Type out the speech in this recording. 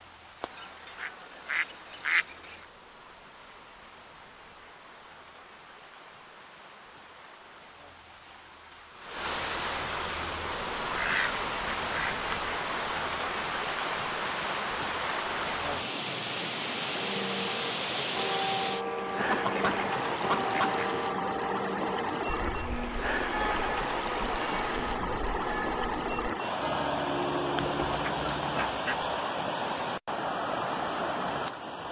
(no speech)